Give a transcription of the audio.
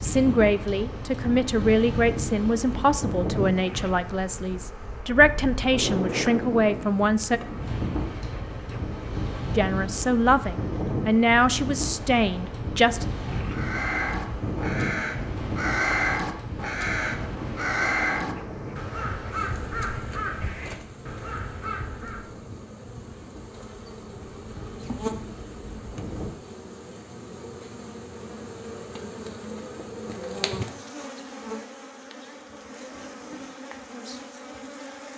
sin gravely, to commit a really great sin was impossible to a nature like Leslie's. Direct temptation would shrink away from one so generous, so loving, and now she was stained just